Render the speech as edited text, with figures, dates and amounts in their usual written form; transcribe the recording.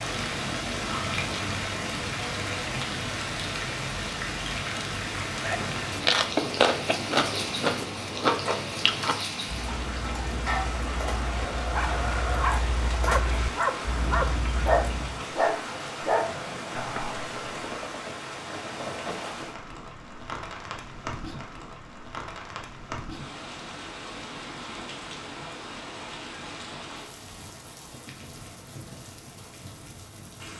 (no speech)